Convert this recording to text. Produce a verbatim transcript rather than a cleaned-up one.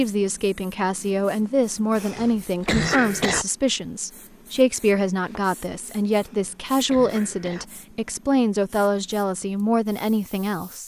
the escaping Cassio, and this, more than anything, confirms his suspicions. Shakespeare has not got this, and yet this casual incident explains Othello's jealousy more than anything else.